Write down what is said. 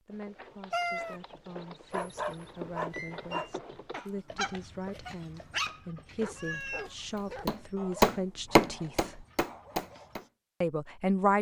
The man crossed his left arm fiercely around her waist, lifted his right hand, and hissing sharply through his clenched teeth. And right